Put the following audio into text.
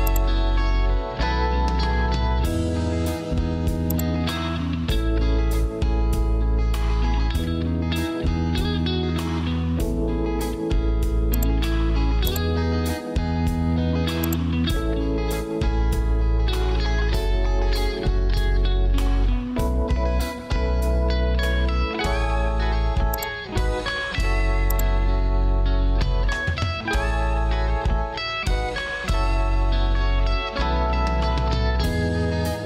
(no speech)